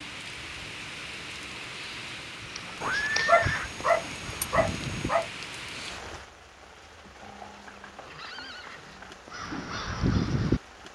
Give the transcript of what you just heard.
(no speech)